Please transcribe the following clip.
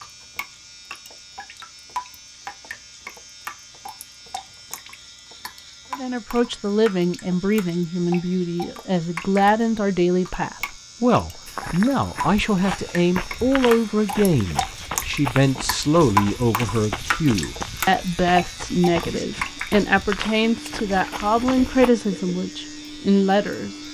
Then approach the living and breathing human beauty as it gladdens our daily path. Well, now I shall have to aim all over again. She bent slowly over her cue. At best negative, and appertains to that hobbling criticism which, in letters,